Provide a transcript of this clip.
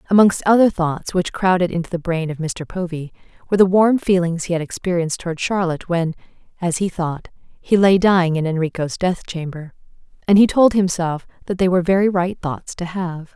Amongst other thoughts which crowded into the brain of Mr. Povey were the warm feelings he had experienced toward Charlotte when, as he thought, he lay dying in Enrico's death chamber, and he told himself that they were very right thoughts to have.